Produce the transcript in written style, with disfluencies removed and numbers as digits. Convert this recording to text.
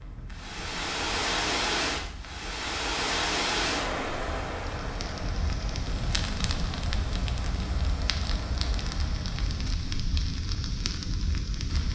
(no speech)